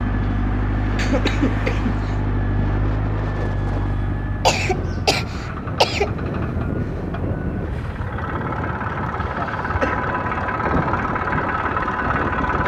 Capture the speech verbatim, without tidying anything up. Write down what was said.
(no speech)